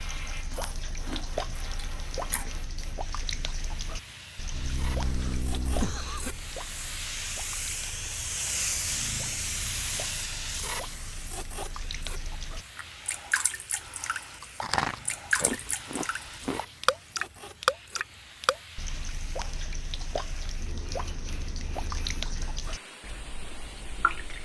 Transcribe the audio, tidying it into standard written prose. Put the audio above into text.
(no speech)